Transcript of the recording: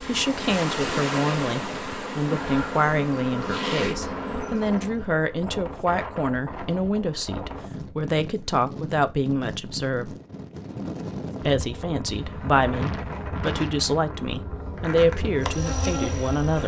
He shook hands with her warmly, and looked inquiringly in her face, and then drew her into a quiet corner in a window seat, where they could talk without being much observed, as he fancied, by me, but who disliked me, and they appeared to have hated one another.